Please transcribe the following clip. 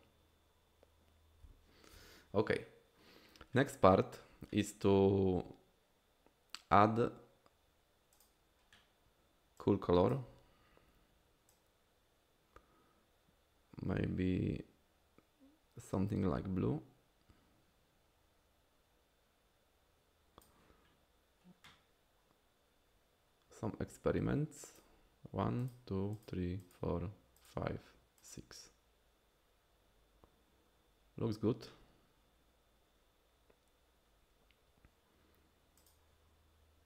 Okay. Next part is to add cool color. Maybe something like blue. Some experiments. 1, 2, 3, 4, 5, 6. Looks good.